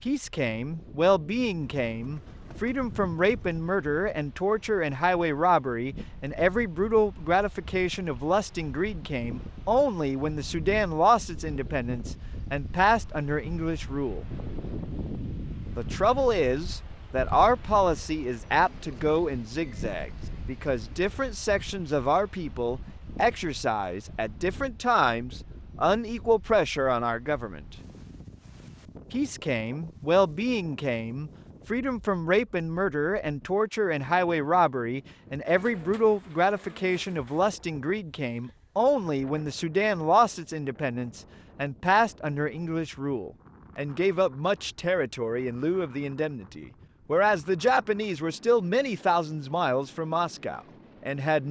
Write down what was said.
Peace came, well-being came, freedom from rape and murder and torture and highway robbery, and every brutal gratification of lust and greed came only when the Sudan lost its independence and passed under English rule. The trouble is that our policy is apt to go in zigzags because different sections of our people exercise at different times unequal pressure on our government. Peace came, well-being came, freedom from rape and murder and torture and highway robbery, and every brutal gratification of lust and greed came only when the Sudan lost its independence and passed under English rule, and gave up much territory in lieu of the indemnity, whereas the Japanese were still many thousands miles from Moscow, and had